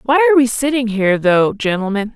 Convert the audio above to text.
Why are we sitting here, though, gentlemen?